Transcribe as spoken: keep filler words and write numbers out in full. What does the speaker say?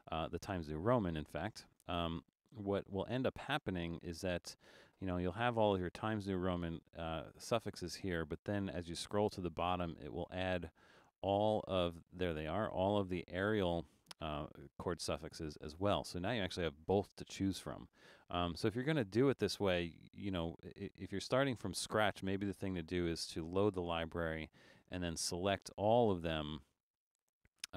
uh, the Times New Roman, in fact, um, what will end up happening is that, you know, you'll have all of your Times New Roman uh, suffixes here, but then as you scroll to the bottom, it will add all of, there they are, all of the Arial uh, chord suffixes as well. So now you actually have both to choose from. Um, so if you're going to do it this way, you know, if you're starting from scratch, maybe the thing to do is to load the library and then select all of them